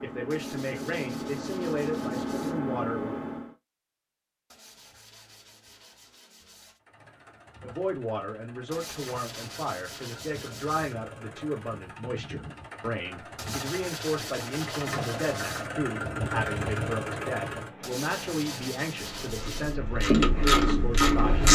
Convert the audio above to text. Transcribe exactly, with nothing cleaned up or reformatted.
If they wish to make rain, they simulate it by sprinkling water. Avoid water and resort to warmth and fire for the sake of drying up the too abundant moisture. Rain is reinforced by the influence of the dead man, who, having been burnt to death, will naturally be anxious for the descent of rain to clear the scorched body.